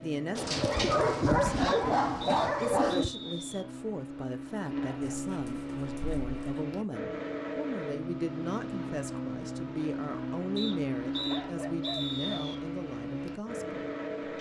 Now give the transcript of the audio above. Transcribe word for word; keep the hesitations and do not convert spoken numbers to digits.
The inestimable person is sufficiently set forth by the fact that his son was born of a woman. Formerly, we did not confess Christ to be our only merit as we do now in the light of the gospel.